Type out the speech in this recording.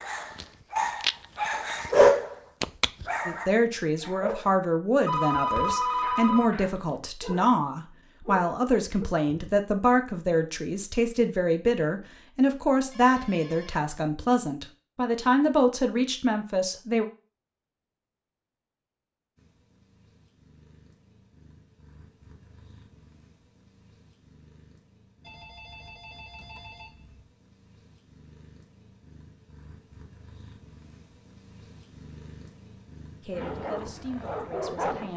Their trees were of harder wood than others, and more difficult to gnaw, while others complained that the bark of their trees tasted very bitter, and of course that made their task unpleasant. By the time the boats had reached Memphis, they at a steamboat race was at hand.